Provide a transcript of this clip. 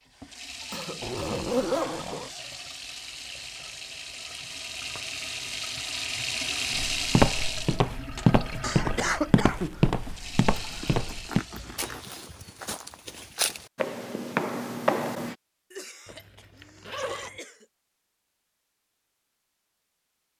(no speech)